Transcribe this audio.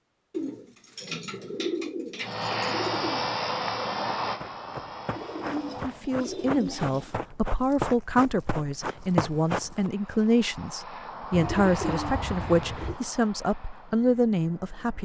He feels in himself a powerful counterpoise in his wants and inclinations, the entire satisfaction of which he sums up under the name of happiness.